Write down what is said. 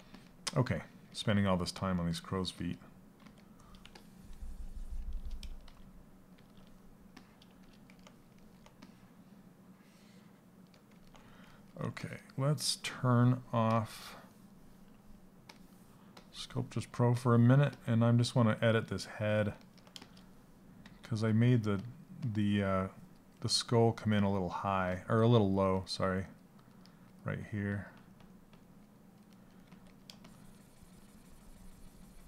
Okay, spending all this time on these crow's feet. Okay, let's turn off Sculptris Pro for a minute, and I just want to edit this head because I made the skull come in a little high, or a little low, sorry, right here.